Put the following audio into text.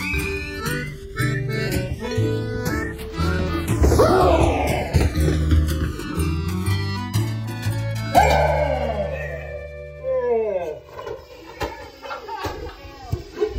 (no speech)